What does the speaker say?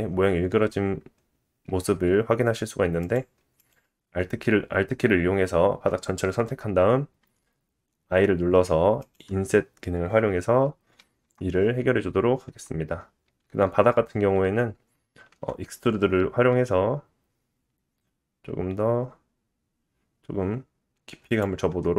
모양이 일그러진 모습을 확인하실 수가 있는데, Alt키를 이용해서 바닥 전체를 선택한 다음 I를 눌러서 인셋 기능을 활용해서 이를 해결해 주도록 하겠습니다. 그 다음 바닥 같은 경우에는 익스트루드를 활용해서 조금 깊이감을 줘보도록